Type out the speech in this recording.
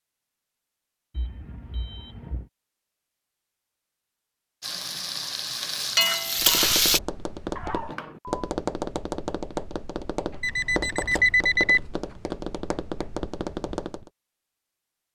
(no speech)